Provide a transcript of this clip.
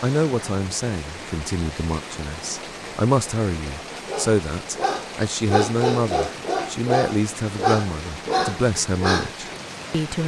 "I know what I am saying," continued the Marchioness. "I must hurry you, so that, as she has no mother, she may at least have a grandmother to bless her marriage."